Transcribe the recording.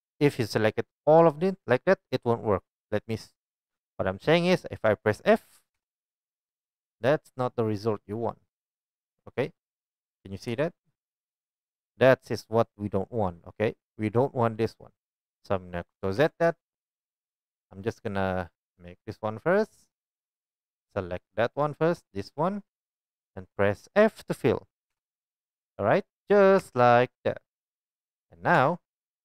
if you selected all of it like that, it won't work. Let me see. What I'm saying is, if I press F, that's not the result you want. Okay, can you see that? That is what we don't want. Okay, we don't want this one. So I'm gonna close that. I'm just gonna make this one first. Select that one first, this one, and press F to fill. All right, just like that. And now